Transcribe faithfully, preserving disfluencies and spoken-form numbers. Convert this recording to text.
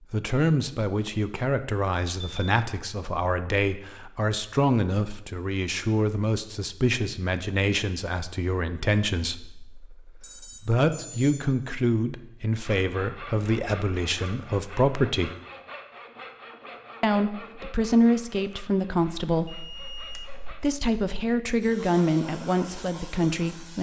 The terms by which you characterize the fanatics of our day are strong enough to reassure the most suspicious imaginations as to your intentions. But you conclude in favor of the abolition of property. Down, the prisoner escaped from the constable. This type of hair-trigger gunman at once fled the country when